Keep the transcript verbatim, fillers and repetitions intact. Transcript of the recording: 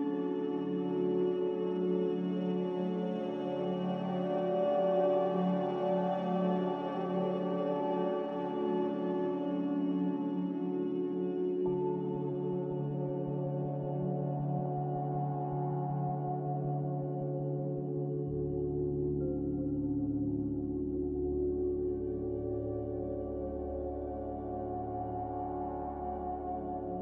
(no speech)